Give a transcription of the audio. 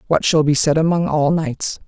What shall be said among all knights?